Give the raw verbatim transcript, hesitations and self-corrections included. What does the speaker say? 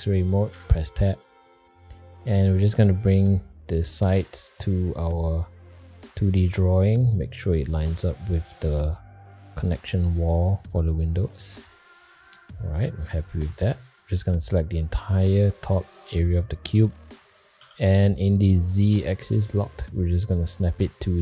X-ray mode, press tab, and we're just going to bring the sides to our two D drawing. Make sure it lines up with the connection wall for the windows. Alright, I'm happy with that. I'm just going to select the entire top area of the cube, and in the Z axis locked, we're just going to snap it to